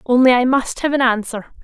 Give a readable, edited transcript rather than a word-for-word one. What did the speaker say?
Only I must have an answer.